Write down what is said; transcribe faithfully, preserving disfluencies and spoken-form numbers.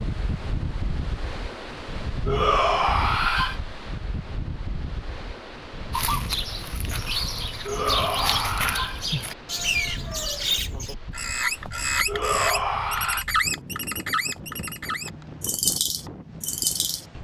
(no speech)